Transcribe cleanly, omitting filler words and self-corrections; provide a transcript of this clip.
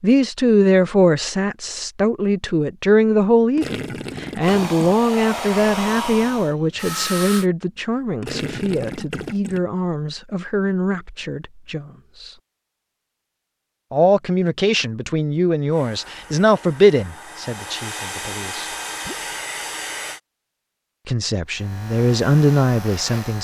These two, therefore, sat stoutly to it during the whole evening, and long after that happy hour which had surrendered the charming Sophia to the eager arms of her enraptured Jones. "All communication between you and yours is now forbidden," said the chief of the police. Conception, there is undeniably something